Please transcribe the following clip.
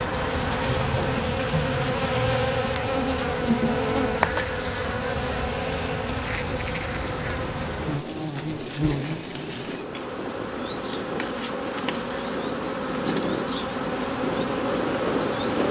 (no speech)